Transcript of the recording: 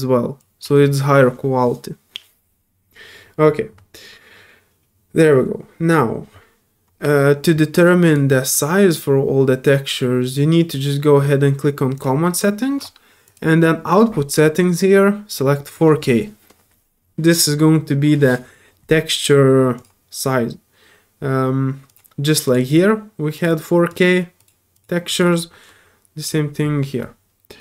as well, so it's higher quality. Okay, there we go. Now to determine the size for all the textures, you need to just go ahead and click on common settings, and then output settings here, select 4K. This is going to be the texture size. Just like here we had 4K textures, the same thing here.